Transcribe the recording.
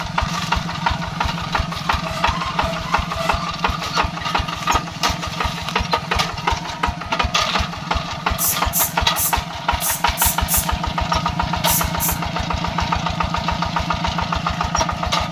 (no speech)